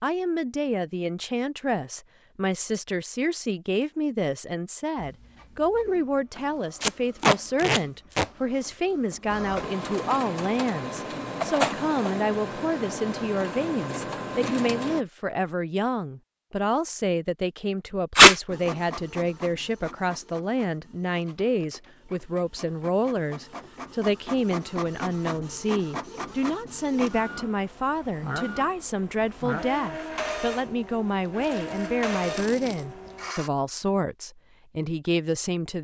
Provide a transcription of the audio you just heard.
I am Medea the enchantress. My sister Circe gave me this and said, 'Go and reward Talus the faithful servant, for his fame is gone out into all lands. So come, and I will pour this into your veins, that you may live forever young.' But I'll say that they came to a place where they had to drag their ship across the land 9 days with ropes and rollers, till they came into an unknown sea. Do not send me back to my father to die some dreadful death, but let me go my way and bear my burden of all sorts." And he gave the same to